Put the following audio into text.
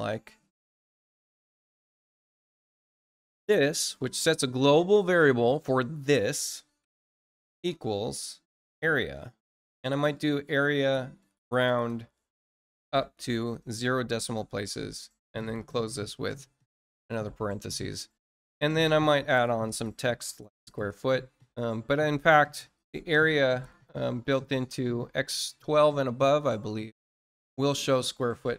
like this, which sets a global variable for this, equals area. And I might do area round up to 0 decimal places, and then close this with another parentheses. And then I might add on some text like square foot. But in fact, the area built into X12 and above, I believe, will show square foot